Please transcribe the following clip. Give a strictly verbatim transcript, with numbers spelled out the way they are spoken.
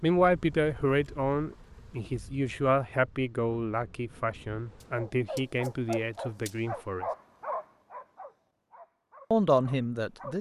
Meanwhile, Peter hurried on in his usual happy-go-lucky fashion until he came to the edge of the green forest. It dawned on him that this